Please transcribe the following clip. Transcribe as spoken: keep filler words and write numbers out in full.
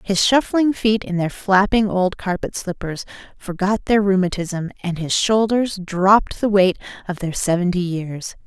His shuffling feet in their flapping old carpet slippers forgot their rheumatism, and his shoulders dropped the weight of their seventy years.